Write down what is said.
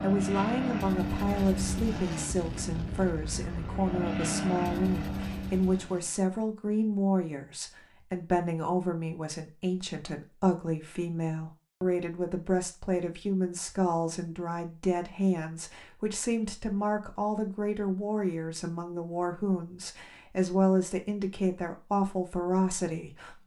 I was lying among a pile of sleeping silks and furs in the corner of a small room in which were several green warriors, and bending over me was an ancient and ugly female, decorated with a breastplate of human skulls and dried dead hands, which seemed to mark all the greater warriors among the Warhoons, as well as to indicate their awful ferocity,